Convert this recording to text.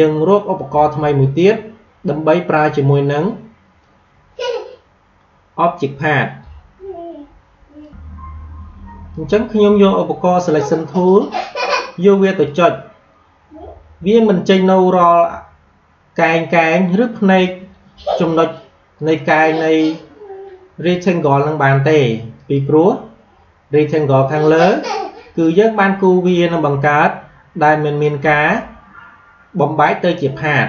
យើងរកឧបករណ៍ថ្មីមួយទៀតដើម្បីប្រើជាមួយនឹង Object Pad អញ្ចឹងខ្ញុំយកឧបករណ៍ Selection Tool យកវាទៅចុចវាមិនចេញនៅរាល់កែងឬផ្នែកចំណុចនៃកែងនៃ Rectangle នឹងបានទេពីព្រោះ Rectangle ខាងលើគឺយើងបានគូវានឹងបង្កើតដែលមិនមានការបំបែកទៅជា Pad